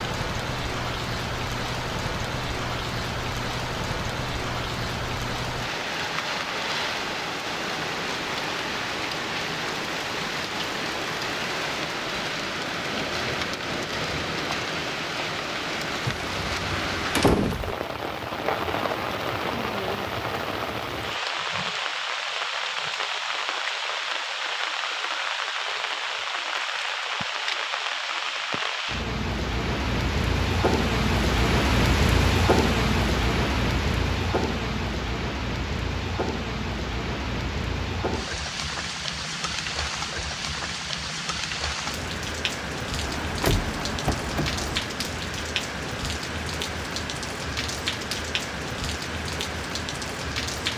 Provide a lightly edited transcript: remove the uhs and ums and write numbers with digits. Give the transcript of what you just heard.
(no speech)